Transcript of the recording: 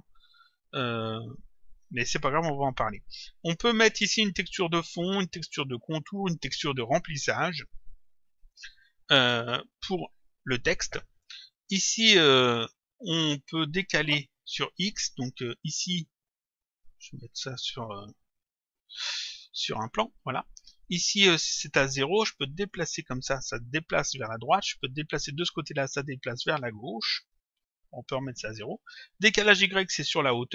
Mais c'est pas grave, on va en parler. On peut mettre ici une texture de fond, une texture de contour, une texture de remplissage pour le texte. Ici, on peut décaler sur X. Donc ici, je vais mettre ça sur un plan. Voilà. Ici, si c'est à 0, je peux déplacer comme ça déplace vers la droite. Je peux déplacer de ce côté-là, ça déplace vers la gauche. On peut remettre ça à 0. Décalage Y, c'est sur la hauteur.